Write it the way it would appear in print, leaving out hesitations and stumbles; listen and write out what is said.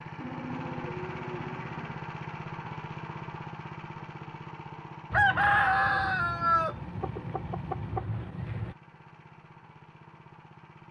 (no speech)